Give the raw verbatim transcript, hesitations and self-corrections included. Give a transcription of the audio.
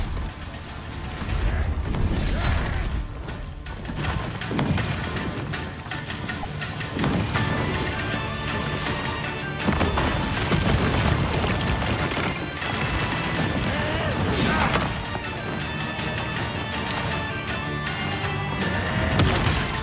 (no speech)